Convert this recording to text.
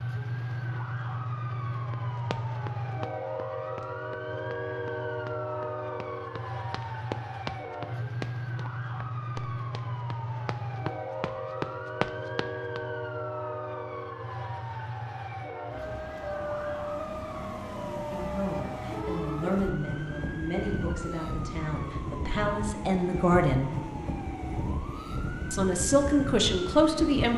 Many books about the town, the palace and the garden. On a silken cushion close to the emperor.